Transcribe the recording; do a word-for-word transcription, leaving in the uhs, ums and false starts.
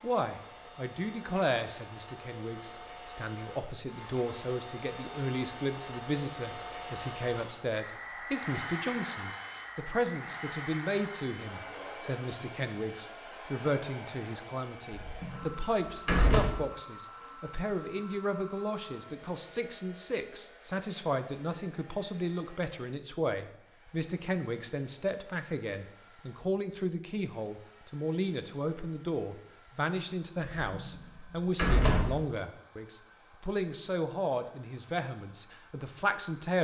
"Why, I do declare," said Mister Kenwigs, standing opposite the door so as to get the earliest glimpse of the visitor as he came upstairs. "It's Mister Johnson. The presents that have been made to him," said Mister Kenwigs, reverting to his calamity. "The pipes, the snuff boxes, a pair of India rubber galoshes that cost six and six." Satisfied that nothing could possibly look better in its way, Mister Kenwigs then stepped back again and, calling through the keyhole to Morlena to open the door, vanished into the house and was seen no longer, pulling so hard in his vehemence at the flaxen tail